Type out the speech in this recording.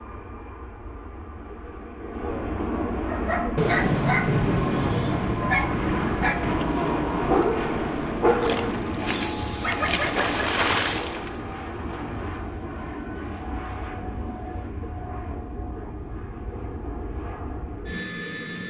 (no speech)